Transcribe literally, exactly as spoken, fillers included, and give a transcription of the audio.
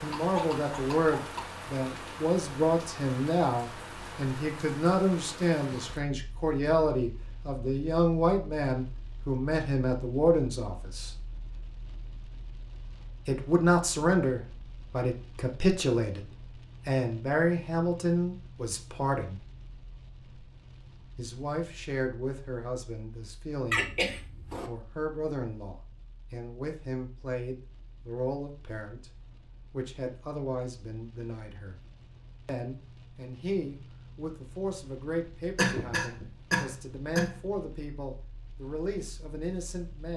He marveled at the word that was brought to him now, and he could not understand the strange cordiality of the young white man who met him at the warden's office. It would not surrender, but it capitulated, and Barry Hamilton was pardoned. His wife shared with her husband this feeling for her brother-in-law, and with him played the role of parent, which had otherwise been denied her. And, and he, with the force of a great paper behind him, was to demand for the people the release of an innocent man.